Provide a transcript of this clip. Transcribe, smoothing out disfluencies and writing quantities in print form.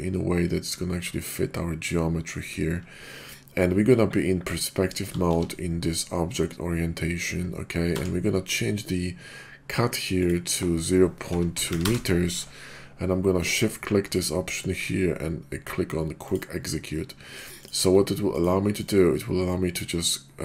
in a way that's going to actually fit our geometry here. And we're going to be in perspective mode in this object orientation, okay? And we're going to change the cut here to 0.2 meters. And I'm going to shift click this option here and click on quick execute. So what it will allow me to do, it will allow me to just